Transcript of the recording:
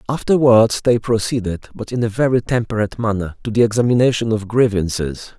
Afterwards they proceeded, but in a very temperate manner, to the examination of grievances,